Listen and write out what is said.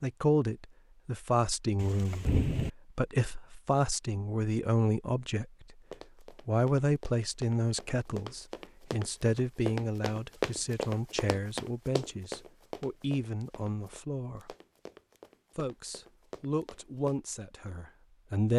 They called it the fasting room. But if fasting were the only object, why were they placed in those kettles instead of being allowed to sit on chairs or benches, or even on the floor? Folks looked once at her, and then